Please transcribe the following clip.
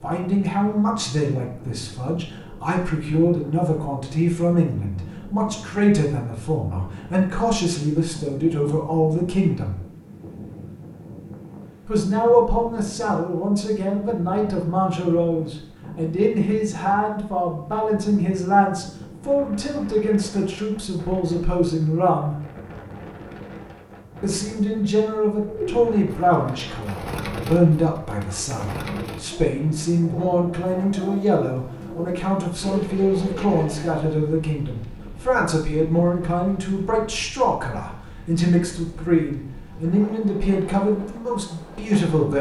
Finding how much they liked this fudge, I procured another quantity from England, much greater than the former, and cautiously bestowed it over all the kingdom. 'Twas now upon the saddle once again the Knight of Manche arose, and in his hand, while balancing his lance, full tilt against the troops of bulls opposing run. It seemed in general of a tawny brownish colour, burned up by the sun. Spain seemed more inclining to a yellow, on account of some fields of corn scattered over the kingdom. France appeared more inclining to a bright straw colour, intermixed with green, and England appeared covered with the most beautiful